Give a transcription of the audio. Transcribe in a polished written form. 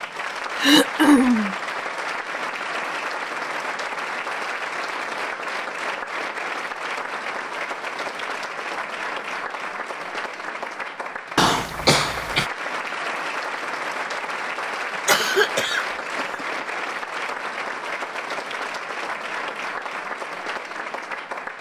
(no speech)